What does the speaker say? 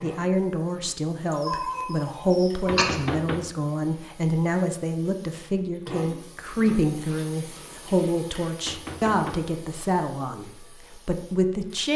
The iron door still held, but a whole plate of metal was gone, and now as they looked a figure came creeping through, holding a torch. Job to get the saddle on. But with the